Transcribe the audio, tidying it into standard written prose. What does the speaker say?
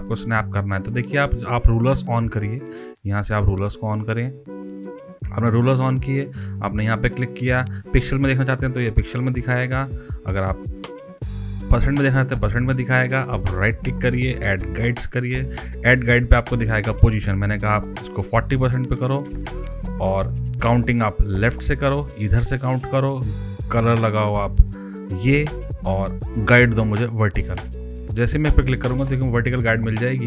आपको स्नैप करना है। तो देखिए आप रूलर्स ऑन करिए, यहाँ से आप रूलर्स को ऑन करें। आपने रूलर्स ऑन किए, आपने यहाँ पे क्लिक किया, पिक्सल में देखना चाहते हैं तो ये पिक्सल में दिखाएगा, अगर आप परसेंट में देखना चाहते हैं परसेंट में दिखाएगा। अब राइट क्लिक करिए, ऐड गाइड्स करिए, ऐड गाइड पे आपको दिखाएगा पोजीशन। मैंने कहा आप इसको 40% पे करो और काउंटिंग आप लेफ्ट से करो, इधर से काउंट करो, कलर लगाओ आप ये, और गाइड दो मुझे वर्टिकल। जैसे मैं पे क्लिक करूँगा तो वर्टिकल गाइड मिल जाएगी।